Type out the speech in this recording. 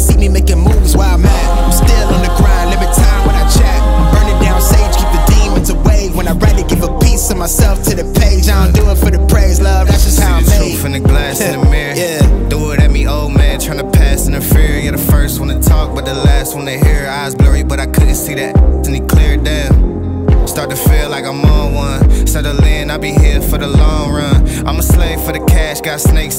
See me making moves while I'm mad. I'm still on the grind, limit time when I chat. I'm burning down sage, keep the demons away. When I write it, give a piece of myself to the page. I don't do it for the praise, love, that's just how I'm made. See the truth in the glass in the mirror. Yeah. Do it at me, old man, tryna pass in the fear. You're the first one to talk, but the last one to hear. Eyes blurry, but I couldn't see that, and he cleared down. Start to feel like I'm on one. Settle in, I'll be here for the long run. I'm a slave for the cash, got snakes